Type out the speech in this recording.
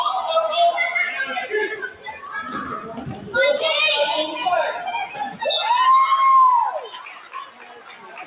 (no speech)